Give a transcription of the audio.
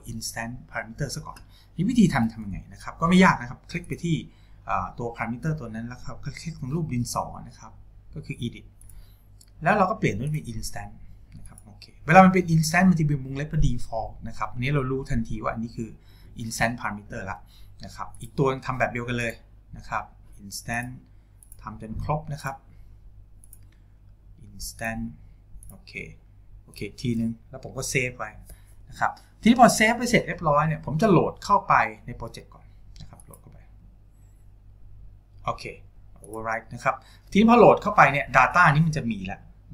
instant parameter ซะก่อนมีวิธีทำยังไงนะครับก็ไม่ยากนะครับคลิกไปที่ตัว parameter ตัวนั้นแล้วครับก็คลิกตรงรูปดินสอนะครับก็คือ edit แล้วเราก็เปลี่ยนเป็น instant นะครับโอเคเวลามันเป็น instant มันจะเป็นวงเล็บว่า default นะครับอันนี้เรารู้ทันทีว่าอันนี้คือ instant parameter ละนะครับอีกตัวทำแบบเดียวกันเลยนะครับ instant ทำจนครบนะครับ instant โอเคทีนึงแล้วผมก็เซฟไว้นะครับทีนี้พอเซฟไปเสร็จเรียบร้อยเนี่ยผมจะโหลดเข้าไปในโปรเจกต์ก่อนนะครับโหลดเข้าไปโอเค override นะครับทีนี้พอโหลดเข้าไปเนี่ย data นี้มันจะมีแล้ว